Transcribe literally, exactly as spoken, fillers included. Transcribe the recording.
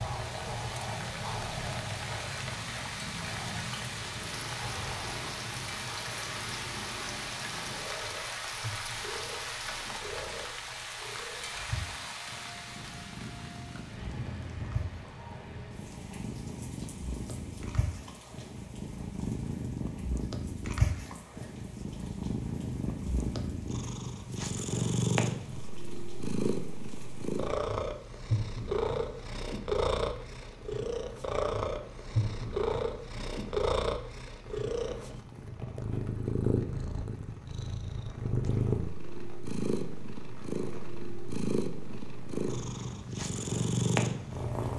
(no speech)